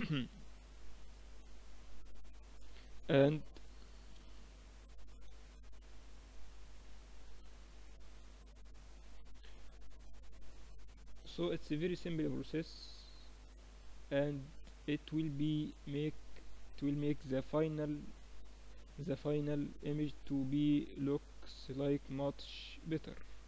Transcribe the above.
and so it's a very simple process, and it will make the final image to be looks like much better.